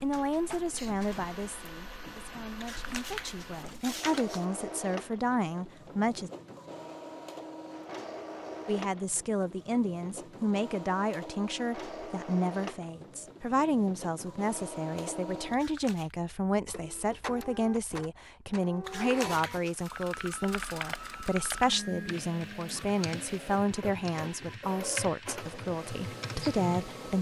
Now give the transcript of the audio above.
In the lands that are surrounded by this sea is found much confection bread and other things that serve for dyeing, much as we had the skill of the Indians, who make a dye or tincture that never fades. Providing themselves with necessaries, they returned to Jamaica, from whence they set forth again to sea, committing greater robberies and cruelties than before, but especially abusing the poor Spaniards who fell into their hands with all sorts of cruelty. To the dead,